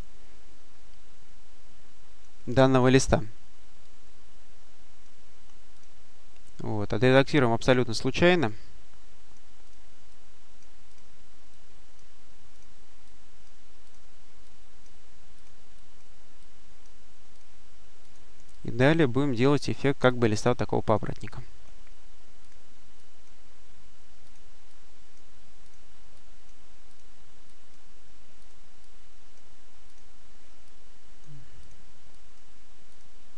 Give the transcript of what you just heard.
данного листа. Вот, отредактируем абсолютно случайно. И далее будем делать эффект как бы листа такого папоротника.